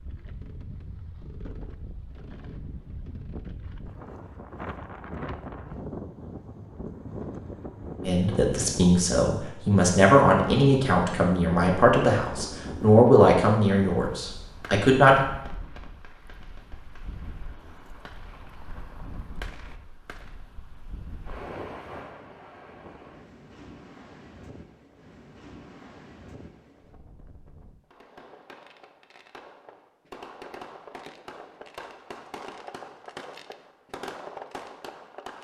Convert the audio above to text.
And that this being so, you must never on any account come near my part of the house, nor will I come near yours. I could not...